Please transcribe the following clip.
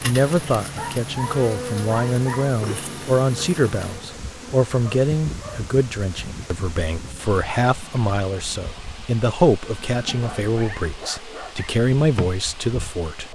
He never thought of catching cold from lying on the ground or on cedar boughs, or from getting a good drenching riverbank for half a mile or so, in the hope of catching a favorable breeze to carry my voice to the fort.